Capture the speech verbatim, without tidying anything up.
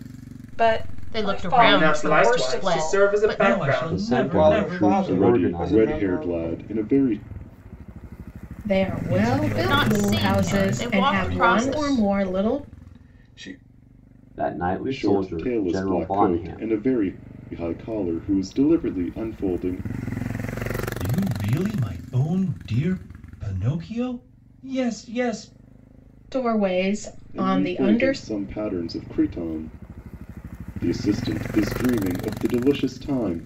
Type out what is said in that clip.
But they looked around. Now, Slice to serve as a background. A red-haired lad in a very They are well-built little houses and have one or more little... She... That nightly soldier, General Bonham, and a very high collar who was deliberately unfolding. You really my own dear Pinocchio? Yes, yes. Doorways on the under... some patterns of cretonne. The assistant is dreaming of the delicious time